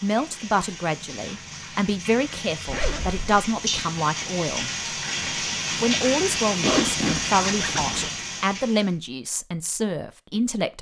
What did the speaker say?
Melt the butter gradually and be very careful that it does not become like oil. When all is well mixed and thoroughly hot, add the lemon juice and serve. Intellect